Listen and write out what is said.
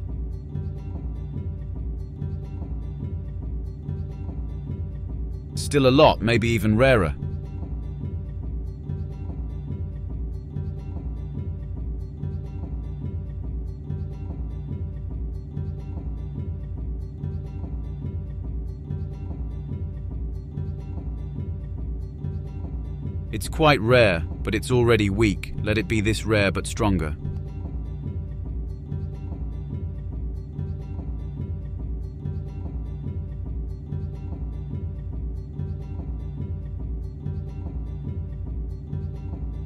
Still a lot, maybe even rarer. It's quite rare, but it's already weak. Let it be this rare but stronger.